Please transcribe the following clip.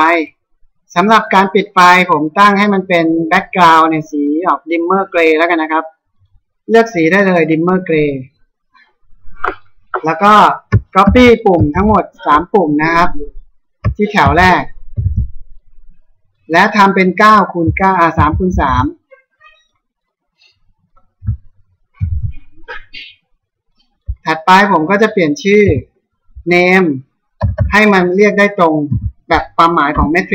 สำหรับการปิดไฟผมตั้งให้มันเป็นแบ็กกราวด์ในสีออกดิมเมอร์เกรย์แล้วกันนะครับเลือกสีได้เลยดิมเมอร์เกรย์แล้วก็ Copy ปุ่มทั้งหมด3ปุ่มนะครับที่แถวแรกและทำเป็น9 คูณ 9 3 คูณ 3ถัดไปผมก็จะเปลี่ยนชื่อ name ให้มันเรียกได้ตรงแบบความหมายของเมทริก